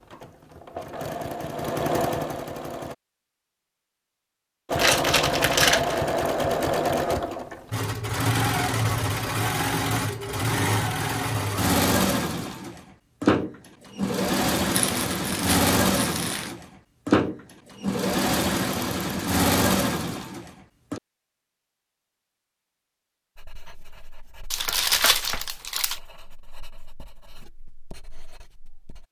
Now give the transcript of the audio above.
(no speech)